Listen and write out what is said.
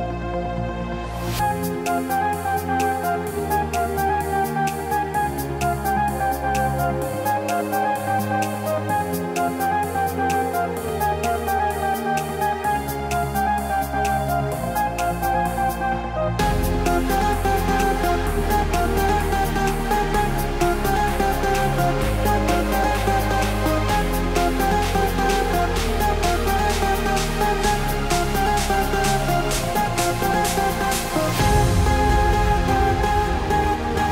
(no speech)